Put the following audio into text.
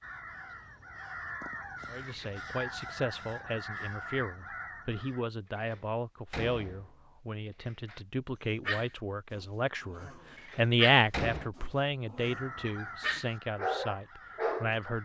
Sorry to say, quite successful as an interferer, but he was a diabolical failure when he attempted to duplicate White's work as a lecturer, and the act, after playing a date or two, sank out of sight, and I have heard